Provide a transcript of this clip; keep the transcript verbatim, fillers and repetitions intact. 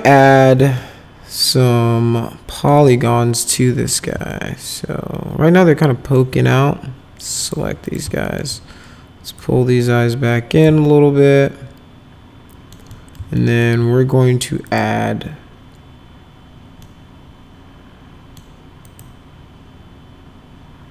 add some polygons to this guy. So right now they're kind of poking out. Select these guys. Let's pull these eyes back in a little bit. And then we're going to add